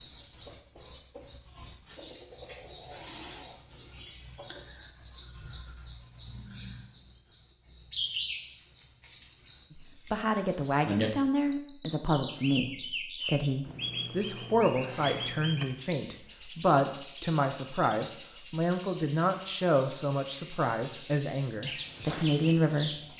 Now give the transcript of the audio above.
But how to get the wagons down there is a puzzle to me, said he. This horrible sight turned me faint, but, to my surprise, my uncle did not show so much surprise as anger. The Canadian River,